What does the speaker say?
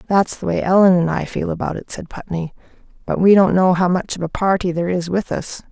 "That's the way Ellen and I feel about it," said Putney. "But we don't know how much of a party there is with us.